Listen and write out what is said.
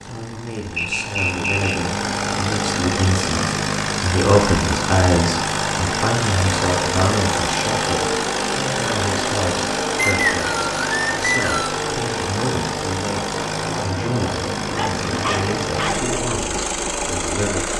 Finally, the sound of energy meets the insect, and he opened his eyes, and finding himself violently shackled, on his head, breathless. So, he was moving to the lake, and Juno, and the lake of 2 arms, was delivered